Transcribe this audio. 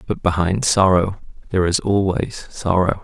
But behind sorrow, there is always sorrow.